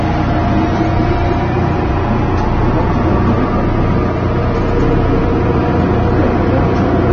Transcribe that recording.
(no speech)